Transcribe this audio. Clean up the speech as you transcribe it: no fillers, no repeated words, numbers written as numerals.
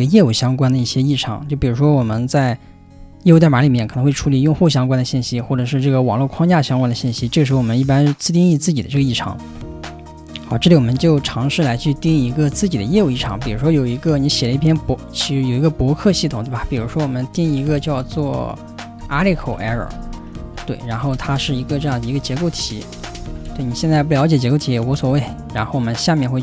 业务相关的一些异常，就比如说我们在业务代码里面可能会处理用户相关的信息，或者是这个网络框架相关的信息，这个时候我们一般自定义自己的这个异常。好，这里我们就尝试来去定义一个自己的业务异常，比如说有一个你写了一篇有一个博客系统，对吧？比如说我们定义一个叫做 article error， 对，然后它是一个这样的一个结构体，对，你现在不了解结构体也无所谓，然后我们下面会